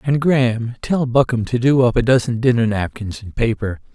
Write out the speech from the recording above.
And Graham, tell Buckham to do up a dozen dinner napkins in paper.